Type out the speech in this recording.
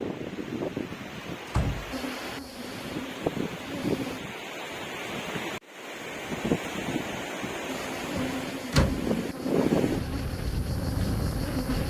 (no speech)